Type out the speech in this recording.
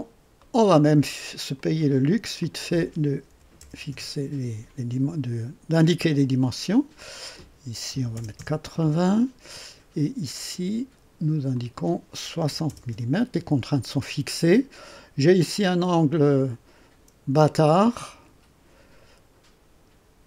On va même se payer le luxe vite fait de fixer d'indiquer les dimensions. Ici, on va mettre 80 et ici, nous indiquons 60 mm. Les contraintes sont fixées. J'ai ici un angle bâtard